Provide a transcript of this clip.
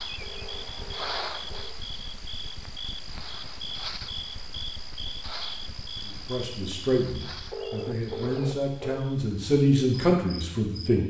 The request was straightened, that they had ransacked towns and cities and countries for the theme.